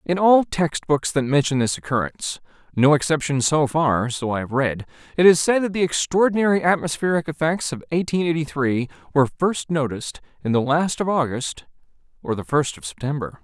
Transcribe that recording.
In all textbooks that mention this occurrence, no exception so far, so I have read, it is said that the extraordinary atmospheric effects of 1883 were first noticed in the last of August or the 1st of September.